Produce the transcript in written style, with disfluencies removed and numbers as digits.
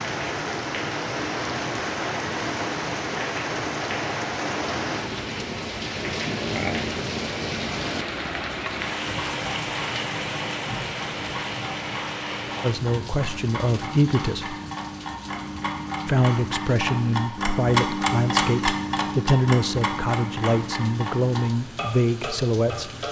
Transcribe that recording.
Was no question of egotism. Found expression in private landscape, the tenderness of cottage lights and the gloaming, vague silhouettes